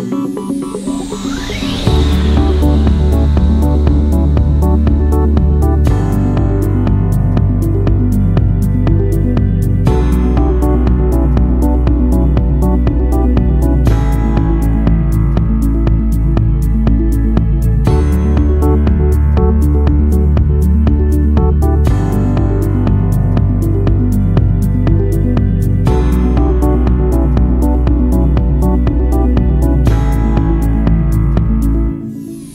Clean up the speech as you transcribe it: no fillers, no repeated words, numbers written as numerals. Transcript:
(no speech)